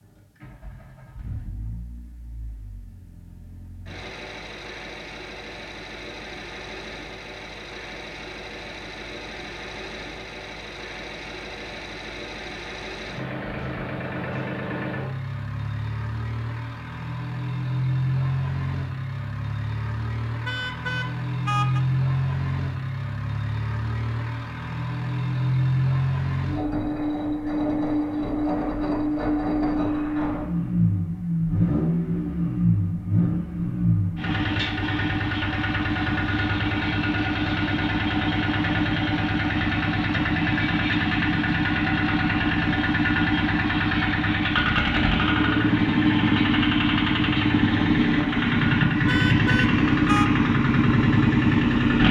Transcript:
(no speech)